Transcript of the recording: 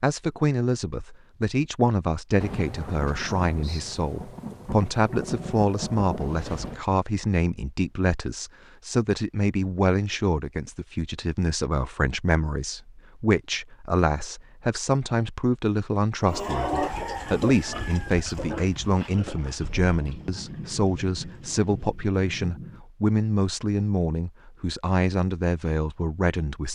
As for Queen Elizabeth, let each one of us dedicate to her a shrine in his soul. Upon tablets of flawless marble let us carve his name in deep letters, so that it may be well insured against the fugitiveness of our French memories, which, alas, have sometimes proved a little untrustworthy, at least in face of the age-long infamies of Germany. Soldiers, civil population, women mostly in mourning, whose eyes under their veils were reddened with